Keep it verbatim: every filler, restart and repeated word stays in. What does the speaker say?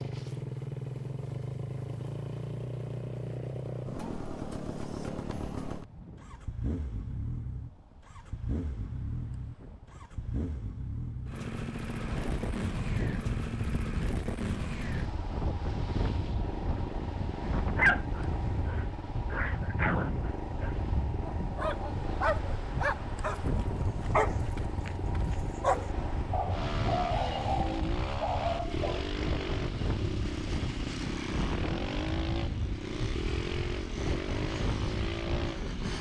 (no speech)